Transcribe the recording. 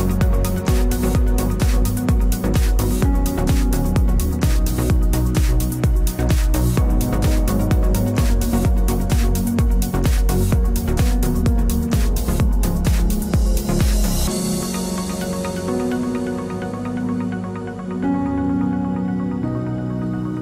(no speech)